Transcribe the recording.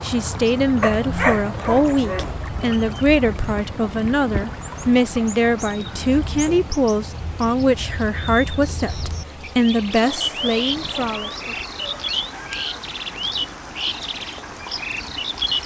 She stayed in bed for a whole week and the greater part of another, missing thereby 2 candy pools on which her heart was set, and the best sleighing frolic.